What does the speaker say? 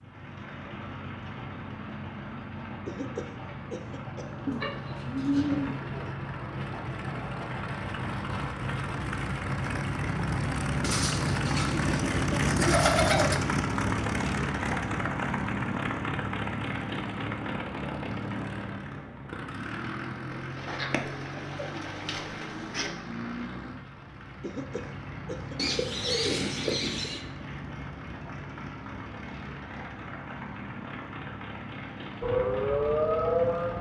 (no speech)